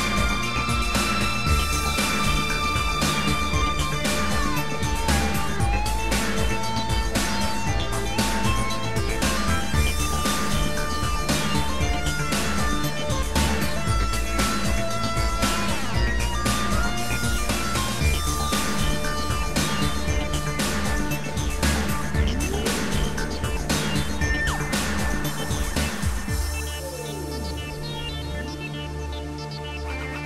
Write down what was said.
(no speech)